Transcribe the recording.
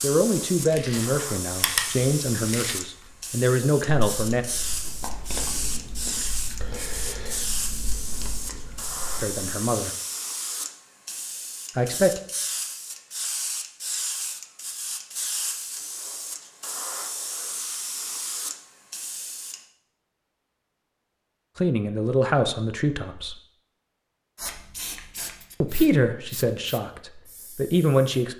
There are only 2 beds in the nursery now, Jane's and her nurse's, and there is no kennel for Nick. Other than her mother. I expect... cleaning in the little house on the treetops. "Oh, Peter," she said, shocked. But even when she